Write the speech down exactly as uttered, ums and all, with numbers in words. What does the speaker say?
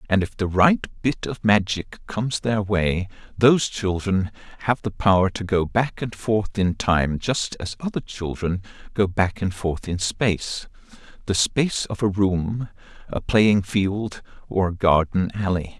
And if the right bit of magic comes their way, those children have the power to go back and forth in time, just as other children go back and forth in space. The space of a room, a playing field, or a garden alley.